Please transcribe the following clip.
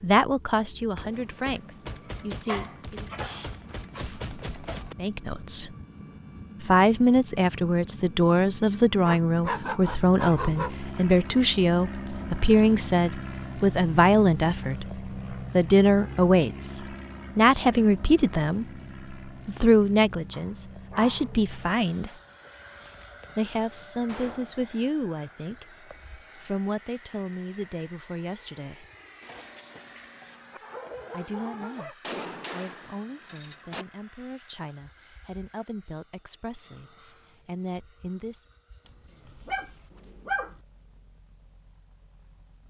That will cost you 100 francs. You see, banknotes. 5 minutes afterwards, the doors of the drawing room were thrown open, and Bertuccio, appearing, said, with a violent effort, "The dinner awaits." Not having repeated them, through negligence, I should be fined. They have some business with you, I think, from what they told me the day before yesterday. I do not know. I have only heard that an emperor of China had an oven built expressly, and that in this